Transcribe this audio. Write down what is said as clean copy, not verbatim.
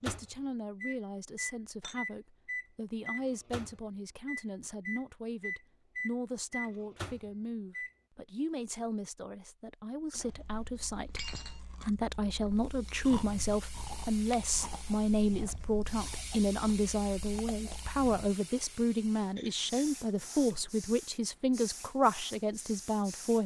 Mr. Challoner realised a sense of havoc, though the eyes bent upon his countenance had not wavered, nor the stalwart figure moved. "But you may tell Miss Doris that I will sit out of sight, and that I shall not obtrude myself unless my name is brought up in an undesirable way. Power over this brooding man is shown by the force with which his fingers crush against his bowed forehead.